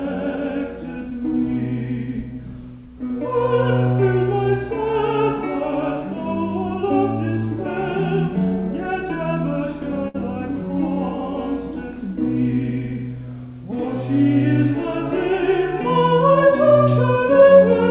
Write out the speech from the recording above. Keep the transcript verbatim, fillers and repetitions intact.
(no speech)